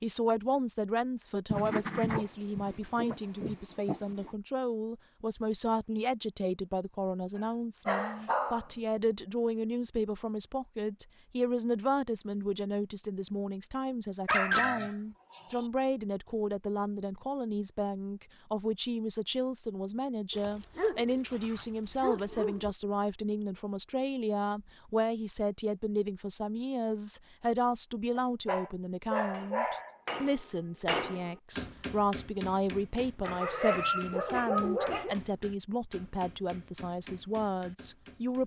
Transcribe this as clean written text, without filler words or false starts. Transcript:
He saw at once that Ransford, however strenuously he might be fighting to keep his face under control, was most certainly agitated by the coroner's announcement. But, he added, drawing a newspaper from his pocket, here is an advertisement which I noticed in this morning's Times as I came down. John Braden had called at the London and Colonies Bank, of which he, Mr. Chilstone, was manager, and introducing himself as having just arrived in England from Australia, where he said he had been living for some years, had asked to be allowed to open an account. "Listen," said T. X, grasping an ivory paper knife savagely in his hand and tapping his blotting pad to emphasize his words. "You're a